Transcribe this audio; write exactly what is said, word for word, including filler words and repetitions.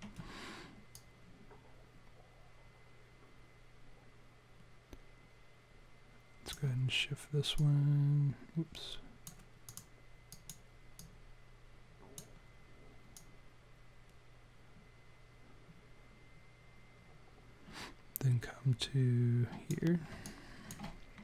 Let's go ahead and shift this one. Oops. Then come to here.